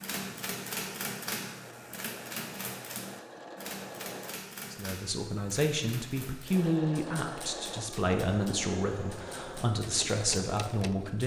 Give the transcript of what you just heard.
This organisation to be peculiarly apt to display a minstrel rhythm under the stress of abnormal conditions.